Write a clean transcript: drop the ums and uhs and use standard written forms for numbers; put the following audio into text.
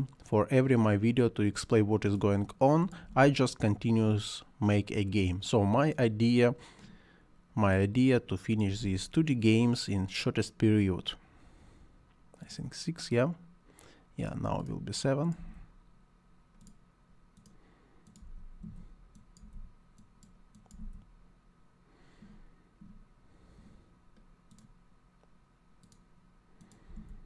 For every my video to explain what is going on, I just continuously make a game. So my idea to finish these 2D games in shortest period. I think 6, yeah. Yeah, now it will be 7.